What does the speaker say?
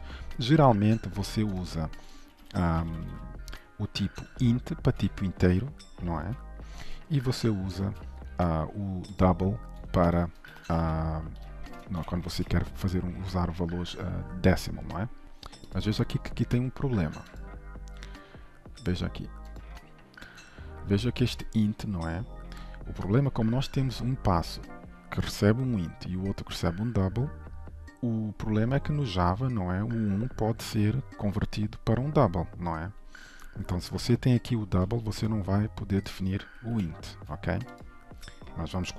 Geralmente você usa o tipo int para tipo inteiro, não é? E você usa o double para quando você quer usar valores decimal, não é? Mas veja aqui que aqui tem um problema. Veja aqui. Veja que este int, não é? O problema é como nós temos um passo que recebe um int e o outro que recebe um double, o problema é que no Java, não é? O 1 pode ser convertido para um double, não é? Então se você tem aqui o double, você não vai poder definir o int, ok? Mas vamos